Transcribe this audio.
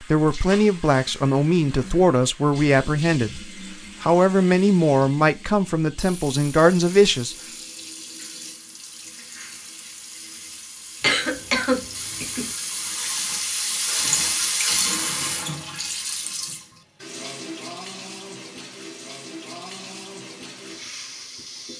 There were plenty of blacks on Omin to thwart us were we apprehended. However many more might come from the temples and gardens of Ishus.